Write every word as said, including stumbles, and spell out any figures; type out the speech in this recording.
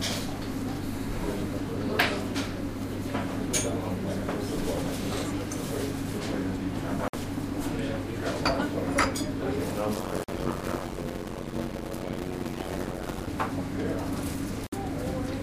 (no speech)